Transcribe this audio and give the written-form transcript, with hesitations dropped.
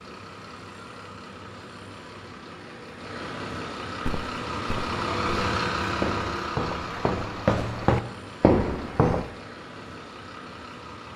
(no speech)